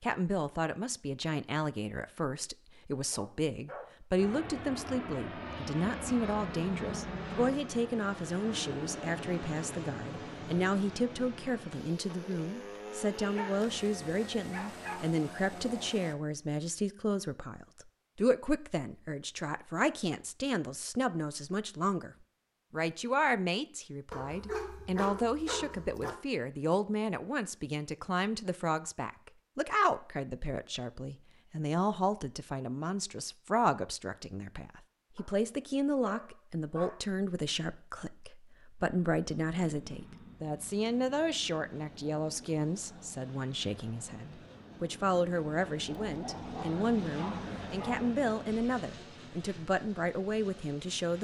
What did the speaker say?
Cap'n Bill thought it must be a giant alligator at first, it was so big, but he looked at them sleepily and did not seem at all dangerous. The boy had taken off his own shoes after he passed the guard, and now he tiptoed carefully into the room, set down the royal shoes very gently, and then crept to the chair where His Majesty's clothes were piled. "Do it quick then," urged Trot, "for I can't stand those snub-noses much longer." "Right you are, mate," he replied, and although he shook a bit with fear, the old man at once began to climb to the frog's back. "Look out!" cried the parrot sharply, and they all halted to find a monstrous frog obstructing their path. He placed the key in the lock, and the bolt turned with a sharp click. Button-Bright did not hesitate. "That's the end of those short-necked yellow-skins," said one, shaking his head, which followed her wherever she went, in one room, and Cap'n Bill in another, and took Button-Bright away with him to show